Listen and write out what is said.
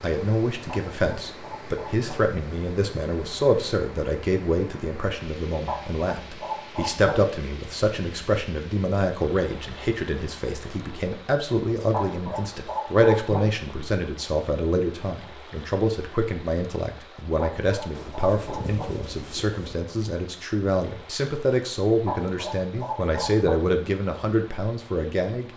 I had no wish to give offence, but his threatening me in this manner was so absurd that I gave way to the impression of the moment, and laughed. He stepped up to me with such an expression of demoniacal rage and hatred in his face that he became absolutely ugly in an instant. The right explanation presented itself at a later time, when troubles had quickened my intellect, and when I could estimate the powerful influence of circumstances at its true value. A sympathetic soul who can understand me when I say that I would have given £100 for a gag,